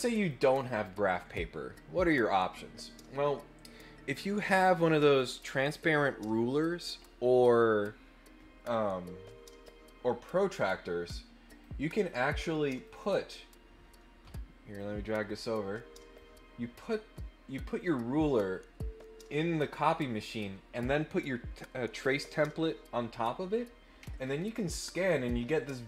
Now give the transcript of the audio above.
Say you don't have graph paper, what are your options? Well, if you have one of those transparent rulers or protractors, you can actually put, here, let me drag this over, you put your ruler in the copy machine and then put your trace template on top of it, and then you can scan and you get this